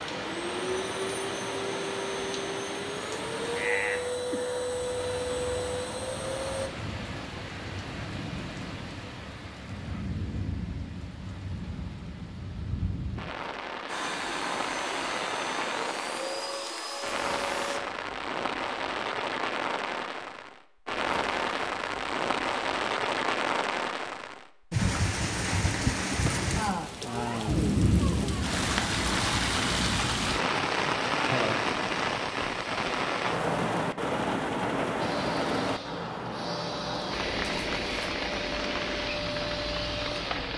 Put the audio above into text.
(no speech)